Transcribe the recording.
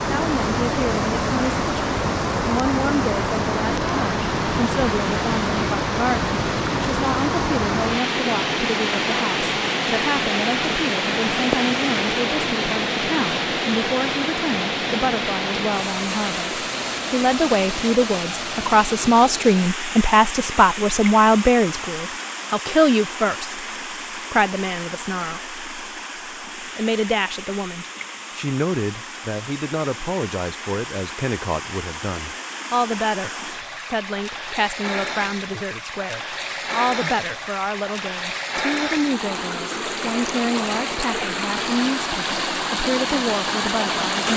Now men take care of electronics kitchen, and one warm day brought the latched punch, when Sylvia was wandering about the garden. She saw Uncle Peter going up the walk to the rear of the house, but it happened that Uncle Peter had been sent on an errand to a distant part of the town, and before he returned the Butterfly was well down the harbor. He led the way through the woods, across a small stream, and past a spot where some wild berries grew. "I'll kill you first!" cried the man with a snarl, and made a dash at the woman. She noted that he did not apologize for it as Kennicott would have done. "All the better," said Link, casting a look round the deserted square. "All the better for our little game." 2 little negro girls, one carrying a large package wrapped in a newspaper, appeared at the wharf where the Butterfly was